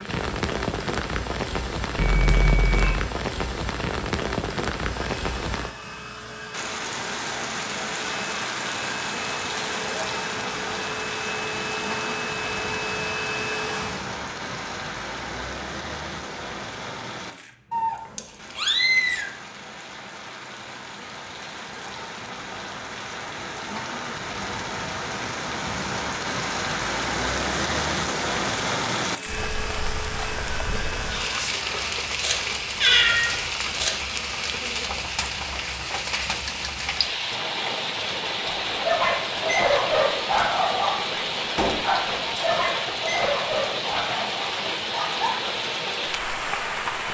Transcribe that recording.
(no speech)